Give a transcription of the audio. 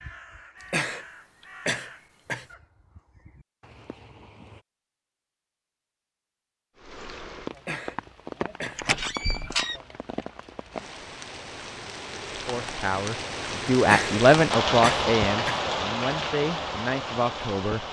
Horsepower due at 11 o'clock a.m. on Wednesday, 9th of October,